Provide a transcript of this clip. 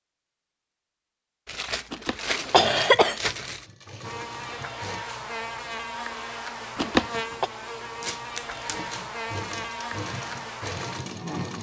(no speech)